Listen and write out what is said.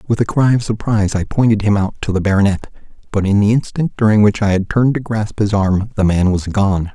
With a cry of surprise, I pointed him out to the baronet, but in the instant during which I had turned to grasp his arm, the man was gone.